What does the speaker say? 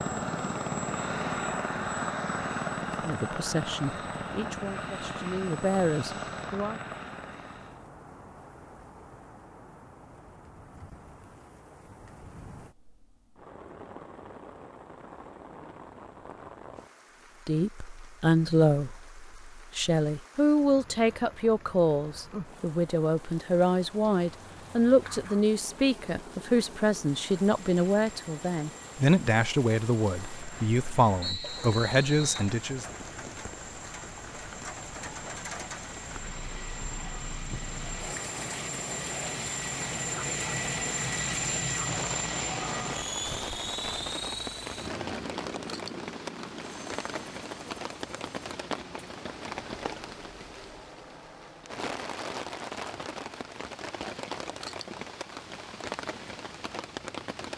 The procession, each one questioning the bearers, who are deep and low. Shelley. Who will take up your cause? The widow opened her eyes wide and looked at the new speaker, of whose presence she had not been aware till then. Then it dashed away to the wood, the youth following, over hedges and ditches.